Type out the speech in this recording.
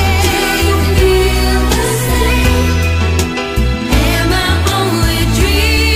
(no speech)